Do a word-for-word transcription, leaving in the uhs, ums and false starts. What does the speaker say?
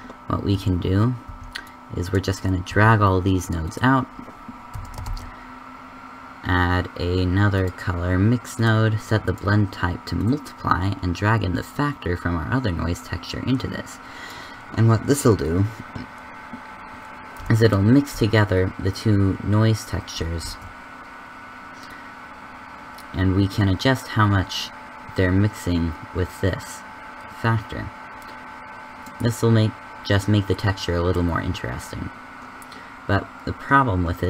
what we can do is we're just going to drag all these nodes out, add another color mix node, set the blend type to multiply, and drag in the factor from our other noise texture into this. And what this will do is it'll mix together the two noise textures, and we can adjust how much they're mixing with this factor. This will make just make the texture a little more interesting. But the problem with it